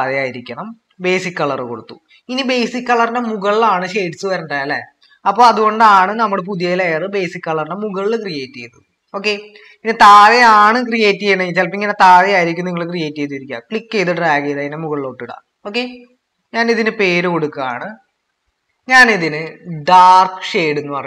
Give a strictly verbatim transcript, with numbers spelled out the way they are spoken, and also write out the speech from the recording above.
ആയിരിക്കണം. Basic colour കൊടുത്തു. ഇനി ബേസിക് കളറിന്റെ മുകളിലാണ് ഷെയ്ഡ്സ് വരേണ്ടത് അല്ലെ. അപ്പൊ അതുകൊണ്ടാണ് നമ്മൾ പുതിയ ലെയർ ബേസിക് കളറിന്റെ മുകളിൽ ക്രിയേറ്റ് ചെയ്തത്. ഓക്കെ, ഇനി താഴെയാണ് ക്രിയേറ്റ് ചെയ്യണമെങ്കിൽ ചിലപ്പോൾ ഇങ്ങനെ താഴെ ആയിരിക്കും നിങ്ങൾ ക്രിയേറ്റ് ചെയ്തിരിക്കുക. ക്ലിക്ക് ചെയ്ത് ഡ്രാഗ് ചെയ്ത് അതിന്റെ മുകളിലോട്ട് ഇടാം. ഓക്കെ, ഞാൻ ഇതിന് പേര് കൊടുക്കുകയാണ്. ഞാൻ ഇതിന് ഡാർക്ക് ഷെയ്ഡ് എന്ന് പറഞ്ഞു.